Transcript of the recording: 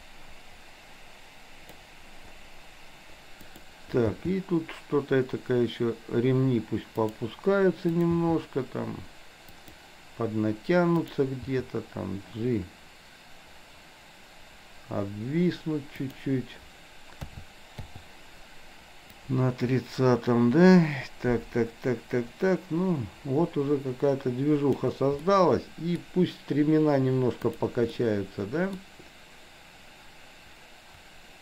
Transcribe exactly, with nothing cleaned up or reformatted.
Так, и тут что-то такое еще, ремни пусть поопускаются немножко, там, поднатянутся где-то, там, G, обвиснуть чуть-чуть. На тридцатом, да? Так, так, так, так, так, ну, вот уже какая-то движуха создалась, и пусть стремена немножко покачаются, да?